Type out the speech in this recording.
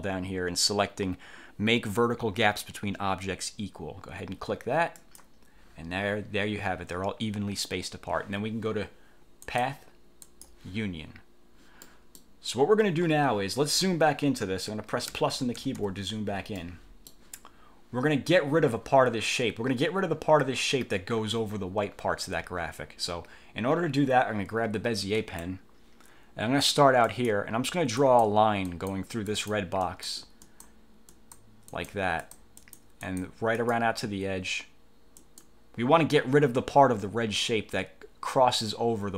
down here and selecting make vertical gaps between objects equal. Go ahead and click that, and there you have it. They're all evenly spaced apart. And then we can go to path union. So what we're going to do now is, let's zoom back into this. I'm going to press plus on the keyboard to zoom back in. We're going to get rid of a part of this shape. We're going to get rid of the part of this shape that goes over the white parts of that graphic. So in order to do that, I'm going to grab the Bezier pen, and I'm going to start out here, and I'm just going to draw a line going through this red box like that, and right around out to the edge. We want to get rid of the part of the red shape that crosses over the